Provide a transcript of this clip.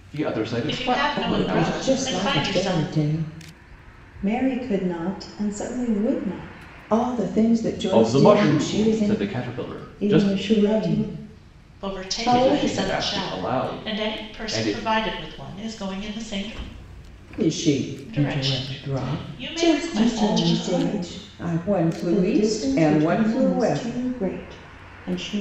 The other side is flat. It's just like a fairy tale. Mary could not, and certainly would not. All the things that Joyce did when she was in, said the caterpillar. Just over 10% shall, and any person provided with one is going in the same Is she? Direction. You may request one flew east and one flew west. And she